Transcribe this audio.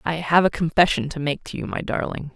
I have a confession to make to you, my darling.